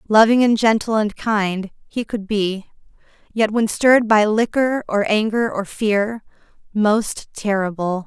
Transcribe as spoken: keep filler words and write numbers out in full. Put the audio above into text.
Loving and gentle and kind, he could be, yet when stirred by liquor or anger or fear, most terrible.